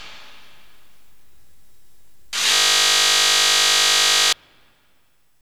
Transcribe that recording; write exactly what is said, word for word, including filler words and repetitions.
(no speech)